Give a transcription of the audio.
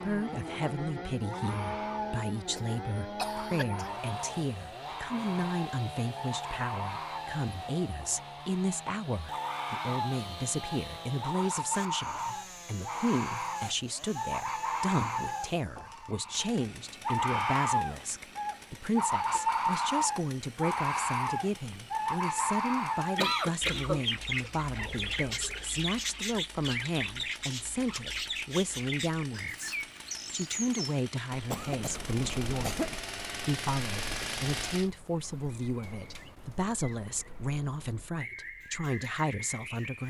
whisper of heavenly pity here, by each labor, prayer, and tear. Come in thine unvanquished power, come aid us in this hour. The old man disappeared in a blaze of sunshine, and the queen, as she stood there, dumb with terror, was changed into a basilisk. The princess was just going to break off some to give him, when a sudden, violent gust of wind from the bottom of the abyss snatched the rope from her hand and sent it whistling downwards. She turned away to hide her face from Mr. York. He followed and obtained forcible view of it. The basilisk ran off in fright, trying to hide herself underground.